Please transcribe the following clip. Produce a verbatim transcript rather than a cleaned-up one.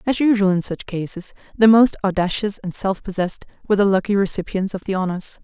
As usual in such cases, the most audacious and self-possessed were the lucky recipients of the honors.